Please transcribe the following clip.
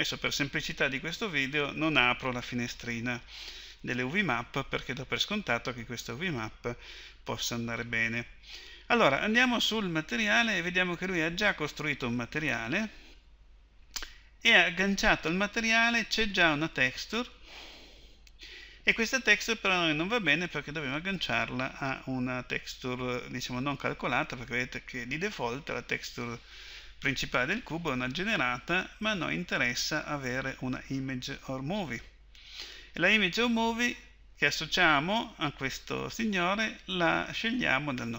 Adesso per semplicità di questo video non apro la finestrina delle UVMap perché do per scontato che questa UVMap possa andare bene. Allora andiamo sul materiale e vediamo che lui ha già costruito un materiale e agganciato al materiale c'è già una texture, e questa texture però a noi non va bene perché dobbiamo agganciarla a una texture diciamo non calcolata, perché vedete che di default la texture principale del cubo è una generata, ma a noi interessa avere una image or movie, e la image or movie che associamo a questo signore la scegliamo dal